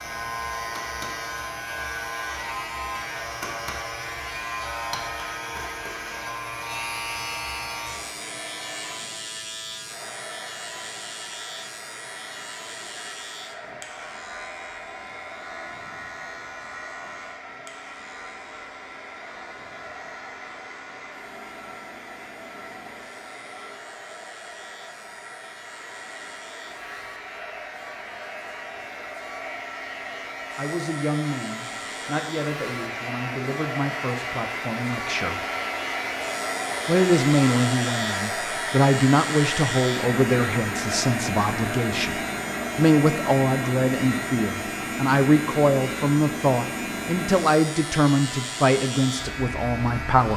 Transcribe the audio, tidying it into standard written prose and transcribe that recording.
I was a young man, not yet at age, when I delivered my first platform lecture. But it is mainly to young men that I do not wish to hold over their heads a sense of obligation. Me with awe, dread, and fear, and I recoiled from the thought until I had determined to fight against it with all my power.